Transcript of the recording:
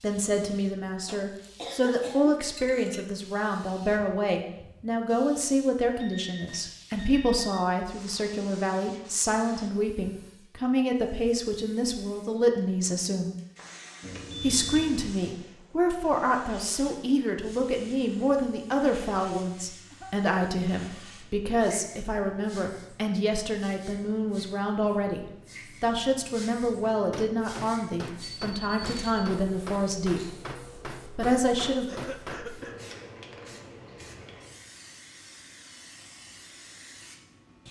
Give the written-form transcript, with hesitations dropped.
Then said to me the master, "So that full experience of this round thou bear away. Now go and see what their condition is." And people saw I through the circular valley, silent and weeping, coming at the pace which in this world the litanies assume. He screamed to me, "Wherefore art thou so eager to look at me more than the other foul ones?" And I to him, "Because, if I remember, and yesternight the moon was round already, thou shouldst remember well it did not harm thee from time to time within the forest deep. But as I should have..."